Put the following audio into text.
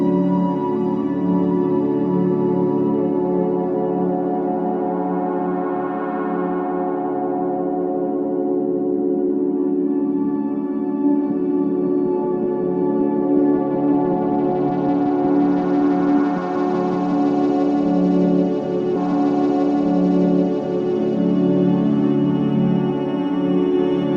(no speech)